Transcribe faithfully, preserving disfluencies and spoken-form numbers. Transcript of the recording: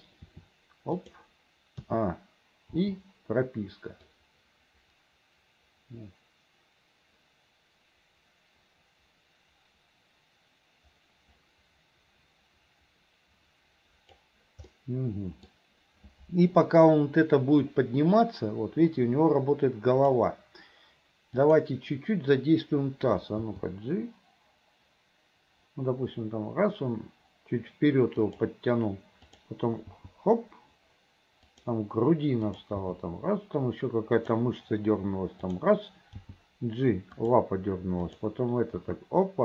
Оп. А, и прописка. Угу. И пока он вот это будет подниматься, вот видите, у него работает голова. Давайте чуть-чуть задействуем таз. А ну-ка, джи. Ну, допустим, там раз он чуть вперед его подтянул, потом хоп, там грудина встала, там раз, там еще какая-то мышца дернулась, там раз, джи, лапа дернулась, потом это так, опа.